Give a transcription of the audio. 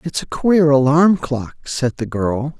"It's a queer alarm clock," said the girl.